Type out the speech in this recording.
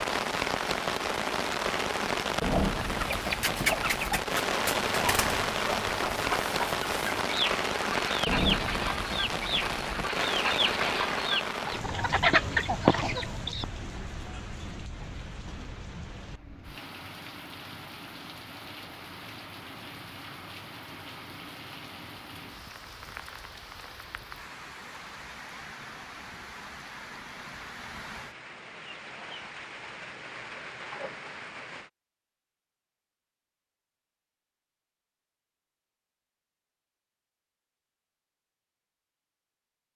(no speech)